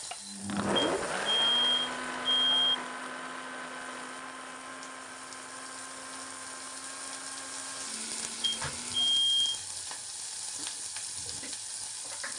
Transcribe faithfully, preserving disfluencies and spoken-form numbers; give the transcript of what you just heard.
(no speech)